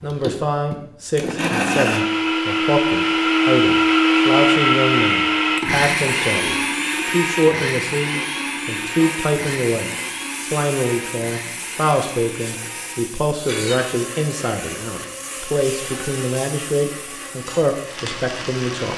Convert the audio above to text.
Numbers 5, 6, and 7 are Poppy, Idle, Slouching Young Man, Packed and Shabby, Too Short in the Sleeve, and Too Piping Away, Slimily Tall, Foul Spoken, Repulsive, Wretched, Inside and Out, Placed between the magistrate and clerk, respectively.